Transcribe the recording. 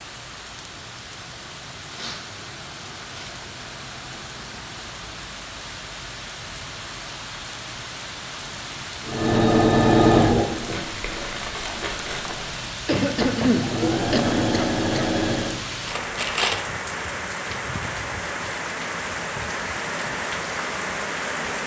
(no speech)